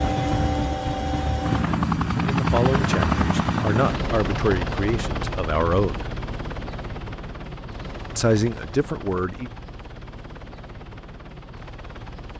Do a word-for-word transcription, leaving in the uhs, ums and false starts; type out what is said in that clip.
The following chapters are not arbitrary creations of our own. Emphasizing a different word